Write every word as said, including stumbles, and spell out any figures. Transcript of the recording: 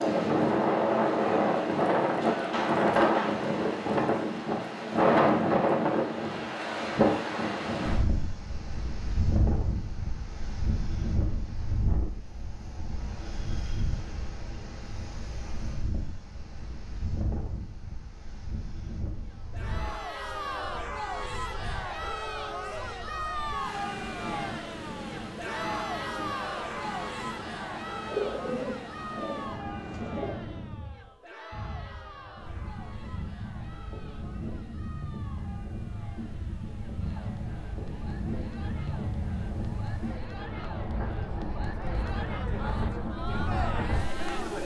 (no speech)